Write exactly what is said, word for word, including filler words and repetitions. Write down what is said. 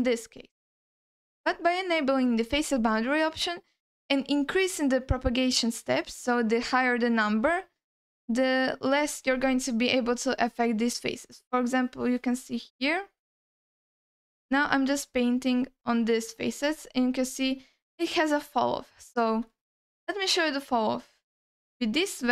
in this case. But by enabling the facet boundary option and increasing the propagation steps, so the higher the number, the less you're going to be able to affect these faces. For example, you can see here. Now I'm just painting on these faces and you can see it has a fall off. So let me show you the fall off. With this